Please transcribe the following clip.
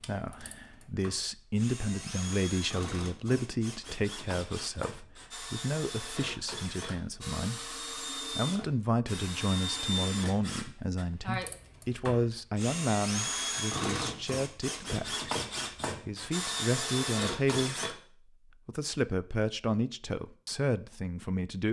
Now, this independent young lady shall be at liberty to take care of herself, with no officious interference of mine. I won't invite her to join us tomorrow morning, as I intend. It was a young man with his chair tipped back, his feet rested on a table, with a slipper perched on each toe. Absurd thing for me to do.